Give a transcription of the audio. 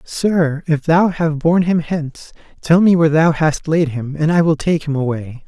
Sir, if thou have borne him hence, tell me where thou hast laid him, and I will take him away.